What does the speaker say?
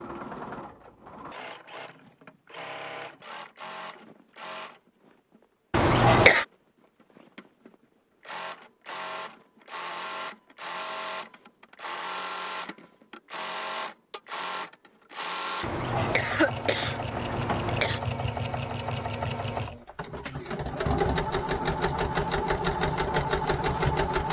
(no speech)